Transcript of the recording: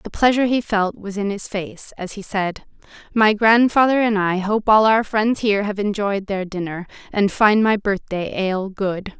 The pleasure he felt was in his face as he said, "My grandfather and I hope all our friends here have enjoyed their dinner and find my birthday ale good."